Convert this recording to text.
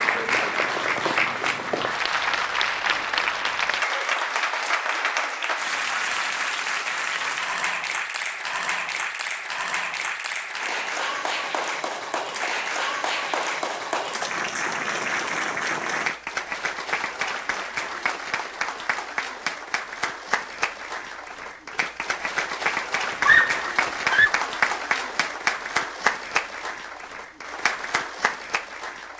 (no speech)